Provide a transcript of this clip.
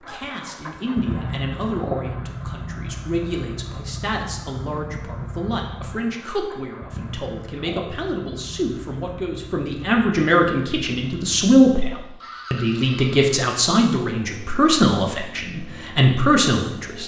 Caste in India and in other Oriental countries regulates by status a large part of the life. A French cook, we are often told, can make a palatable soup from what goes from the average American kitchen into the swill pail. They lead to gifts outside the range of personal affection and personal interest.